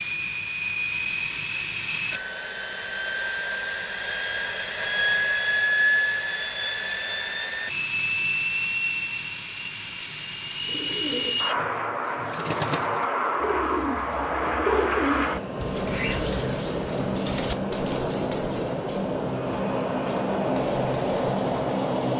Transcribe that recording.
(no speech)